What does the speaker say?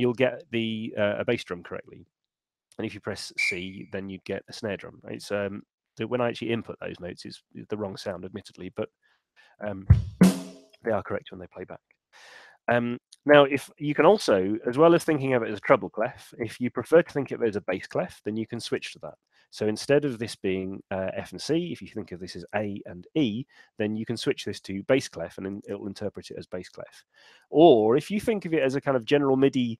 you'll get a bass drum correctly. And if you press C, then you'd get a snare drum. It's when I actually input those notes, is the wrong sound, admittedly, but they are correct when they play back. Now, if you can also, as well as thinking of it as a treble clef, if you prefer to think of it as a bass clef, then you can switch to that. So instead of this being F and C, if you think of this as A and E, then you can switch this to bass clef, and then it'll interpret it as bass clef. Or if you think of it as a kind of general MIDI